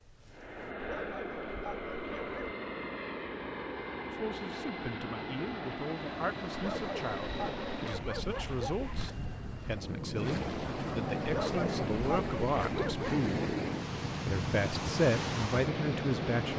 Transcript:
Forces simple to my ear with all the artlessness of childhood. It is by such results, hence Maxillian, that the excellence of a work of art is proved. Their fast set invited her to his bachelor